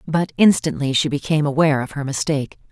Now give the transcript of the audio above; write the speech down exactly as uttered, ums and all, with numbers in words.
but instantly she became aware of her mistake.